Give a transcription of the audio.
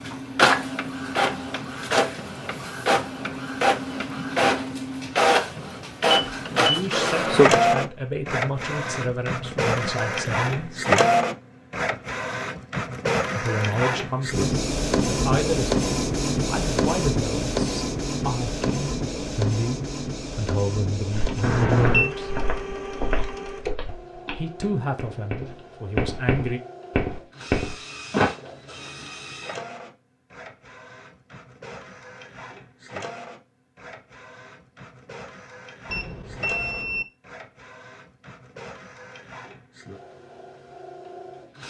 Abated motivates reverence for one's excellence. The knowledge comes from either is why the knowledge are and holding beneath. He too hath offended, for he was angry.